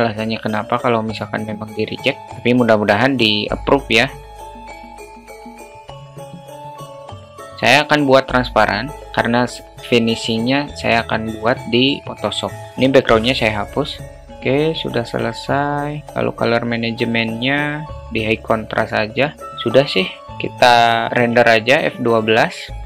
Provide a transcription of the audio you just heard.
alasannya kenapa kalau misalkan memang di reject, tapi mudah-mudahan di approve ya. Saya akan buat transparan karena finishingnya saya akan buat di Photoshop. Ini backgroundnya saya hapus. Oke, sudah selesai. Lalu color manajemennya di high contrast aja. Sudah sih, kita render aja F12.